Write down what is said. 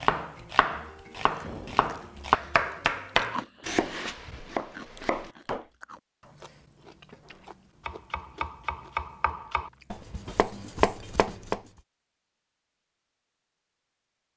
(no speech)